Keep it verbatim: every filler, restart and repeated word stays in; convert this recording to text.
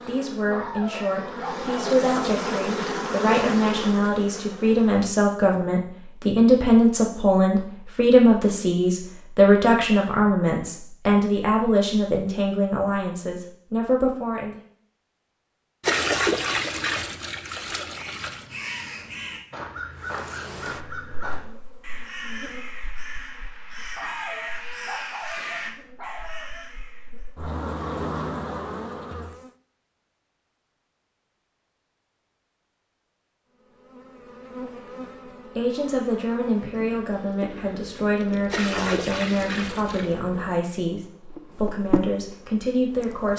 These were, in short, peace without victory, the right of nationalities to freedom and self-government, the independence of Poland, freedom of the seas, the reduction of armaments, and the abolition of entangling alliances. Never before in Agents of the German imperial government had destroyed American lives and American property on the high seas. Naval commanders continued their course